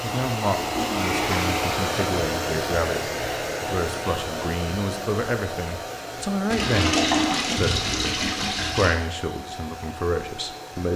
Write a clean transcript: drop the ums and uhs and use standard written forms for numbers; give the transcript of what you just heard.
Now I'm not on the screen, you can configure it here to have it where it's flush of green, always cover everything. It's alright then. But squaring shorts and looking ferocious.